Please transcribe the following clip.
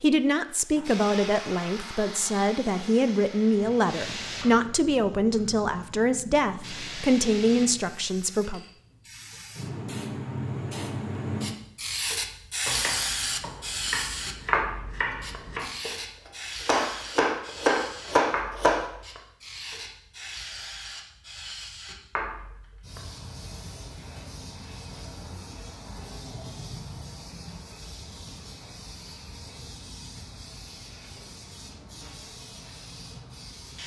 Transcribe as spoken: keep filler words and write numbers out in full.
He did not speak about it at length, but said that he had written me a letter, not to be opened until after his death, containing instructions for public.